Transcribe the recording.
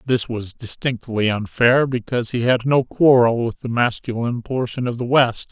This was distinctly unfair because he had no quarrel with the masculine portion of the West.